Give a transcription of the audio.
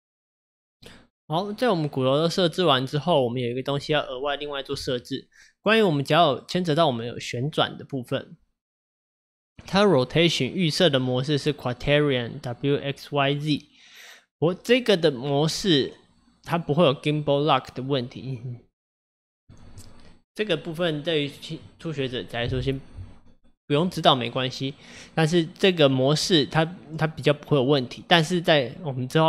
好，在我们骨头都设置完之后，我们有一个东西要额外另外做设置。关于我们只要有牵扯到我们有旋转的部分，它 rotation 预设的模式是 Quaternion WXYZ。这个的模式它不会有 gimbal lock 的问题。这个部分对于初学者来说先不用知道没关系，但是这个模式它比较不会有问题，但是在我们之后